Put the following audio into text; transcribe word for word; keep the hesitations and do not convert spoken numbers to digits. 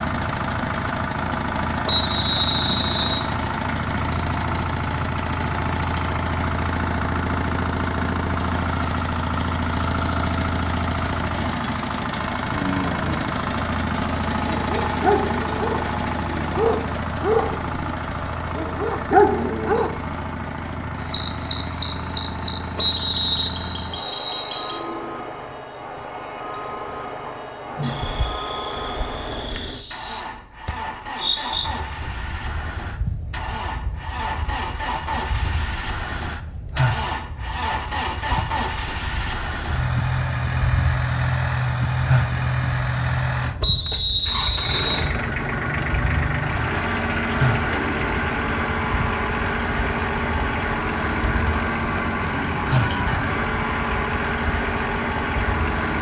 (no speech)